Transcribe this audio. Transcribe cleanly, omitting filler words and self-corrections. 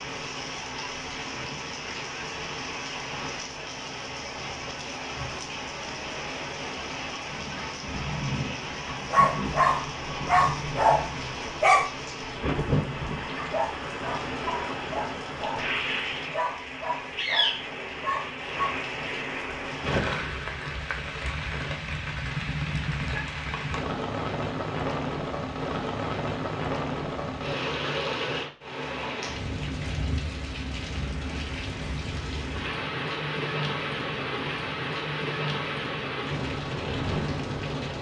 (no speech)